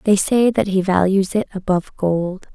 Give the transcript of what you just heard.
They say that he values it above gold.